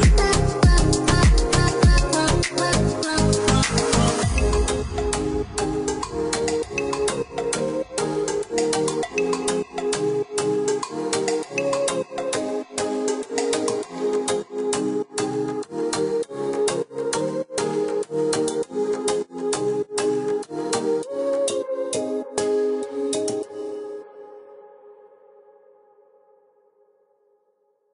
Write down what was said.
(no speech)